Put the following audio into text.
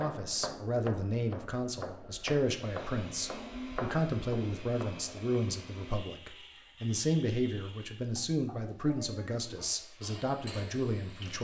office, or rather the name of consul, was cherished by a prince, who contemplated with reverence the ruins of the republic; and the same behavior which had been assumed by the prudence of Augustus was adopted by Julian from Troy.